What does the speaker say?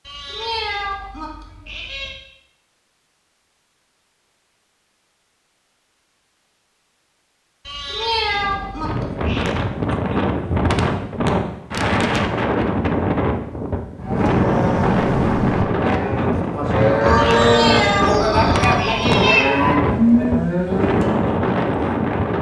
(no speech)